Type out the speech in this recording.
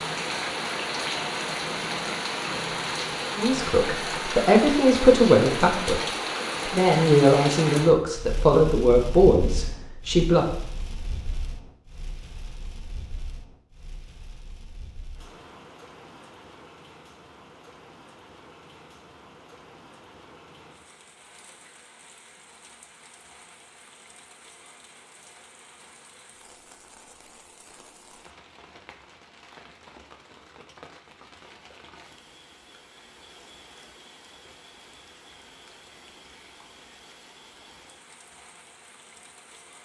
Please cook, but everything is put away backward. Then, realizing the looks that followed the word boys, she blushed.